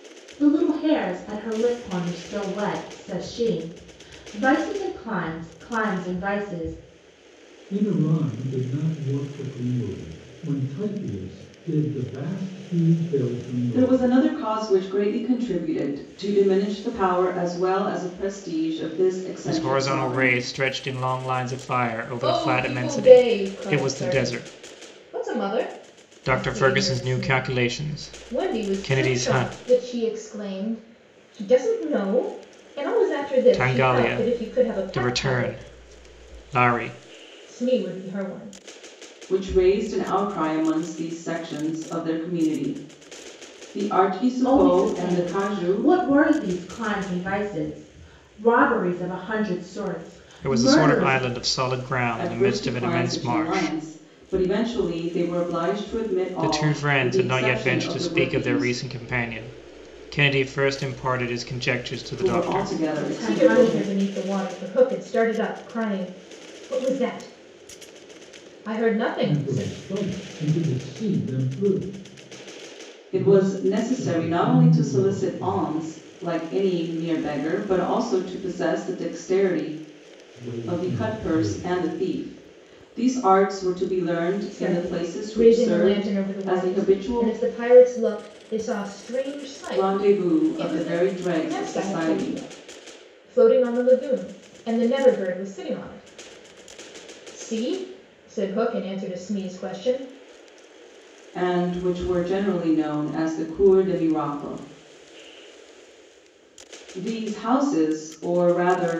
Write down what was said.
The little hairs at her lip corners still wet, says she. Vices and climes, climes and vices. In Iran did not work for Greenwood when Tiberius did the vast huge Belgian. There was another cause which greatly contributed to diminish the power as well as the prestige of this eccentric. Whose horizontal rays stretched in long lines of fire over the flat immensity. It was the desert. What's a mother? Dr. Ferguson's new calculations. Wendy was Kennedy's hunt. That she exclaimed. He doesn't know. And always after this, Tangalia, that if you could have a The Return. Larry. Smee would be her one. Which raised an outcry amongst these sections of their community. The Archisupo and the Kaju. What were these crimes and vices? Robberies of 100 sorts. It was a sort of island of solid ground in the midst of an immense marsh. But eventually they were obliged to admit all. The two friends had not yet ventured to speak of their recent companion. Kennedy first imparted his conjectures to the doctor. Altogether, beneath the water, the hook had started up, crying, "What was that?" "I heard nothing." It was necessary not only to solicit alms, like any mere beggar, but also to possess the dexterity of the cut purse and the thief. These arts were to be learned in the places which served as the habitual. And if the pirates looked, they saw a strange sight. Rendezvous of the very dregs of society. Floating on the lagoon, and the never bird was sitting on it. "See?" said Hook in answer to Smee's question. And which were generally known as the Cour des Miracles. These houses, or rather